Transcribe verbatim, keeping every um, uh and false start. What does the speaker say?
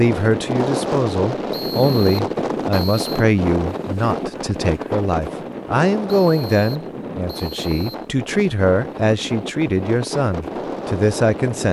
leave her to your disposal. Only, I must pray you not to take her life." "I am going, then," answered she, "to treat her as she treated your son." "To this I consent,"